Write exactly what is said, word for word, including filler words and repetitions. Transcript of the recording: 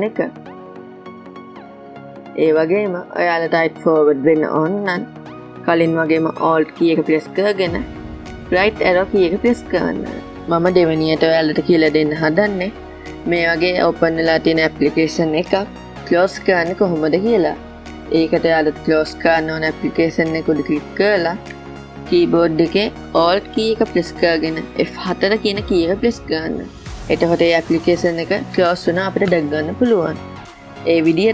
එක. ඒ වගේම ඔයාලා type forward වෙන්න ඕන නම් කලින් වගේම alt key එක press කරගෙන right arrow key එක press කරන්න. මම දෙවෙනියට ඔයාලට කියලා දෙන්න හදන්නේ මේ වගේ open වෙලා තියෙන application එකක් close කරන්න කොහොමද කියලා. ඒකට ඔයාලට close කරන්න ඕන application එක උඩ click කරලා keyboard එකේ alt key එක press කරගෙන F four කියන key එක press කරන්න. එතකොට මේ application එක close වෙනවා අපිට දැක් ගන්න පුළුවන්. ඒ විදිහට